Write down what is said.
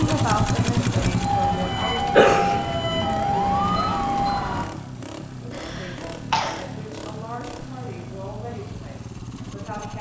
about everything from your outfit to everything that which a large party will already play without